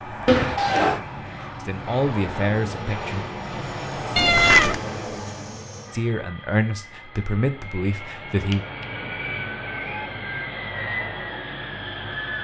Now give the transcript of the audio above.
in all the affairs of picture. Sincere and earnest to permit the belief that he